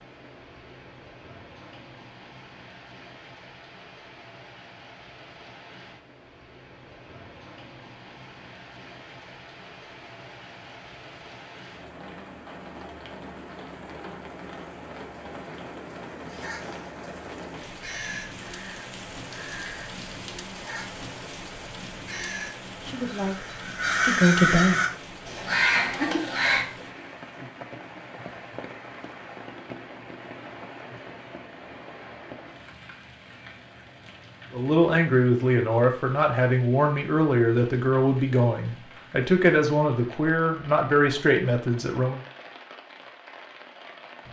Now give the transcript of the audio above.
She would like to go to bed. A little angry with Leonora for not having warned me earlier that the girl would be going. I took it as one of the queer, not very straight methods that Roman...